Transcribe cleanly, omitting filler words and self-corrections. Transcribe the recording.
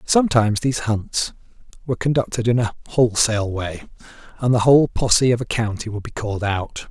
Sometimes these hunts were conducted in a wholesale way, and the whole posse of a county would be called out.